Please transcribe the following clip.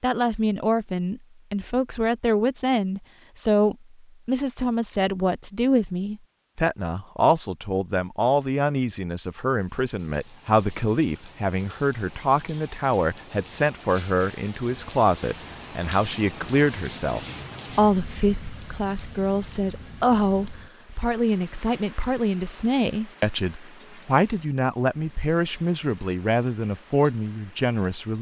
That left me an orphan, and folks were at their wits' end, so Mrs. Thomas said what to do with me." Fetnah also told them all the uneasiness of her imprisonment, how the caliph, having heard her talk in the tower, had sent for her into his closet, and how she had cleared herself. All the 5th class girls said "Oh!" partly in excitement, partly in dismay. "Wretched, why did you not let me perish miserably rather than afford me your generous release?"